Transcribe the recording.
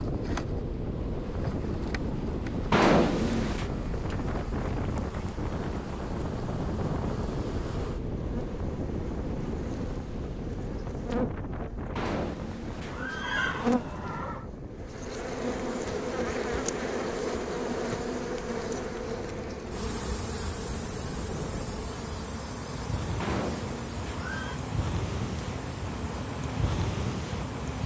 (no speech)